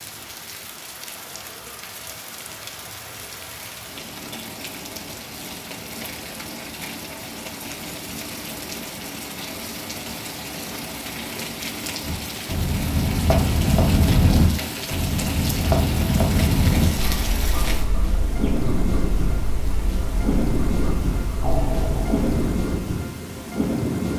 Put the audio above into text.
(no speech)